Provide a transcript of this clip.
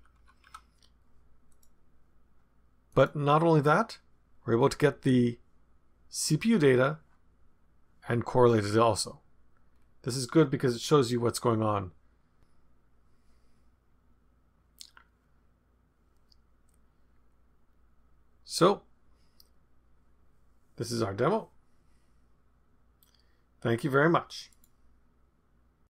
But not only that, we're able to get the CPU data and correlate it also. This is good because it shows you what's going on. So, this is our demo. Thank you very much.